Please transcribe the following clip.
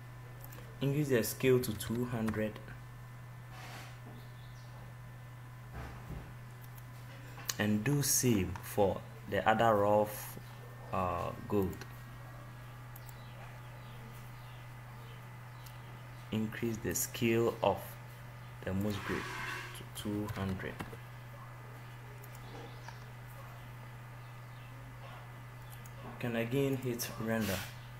Increase the scale to 200. And do same for the other rough gold. Increase the scale of the moss grade to 200. Can again hit render.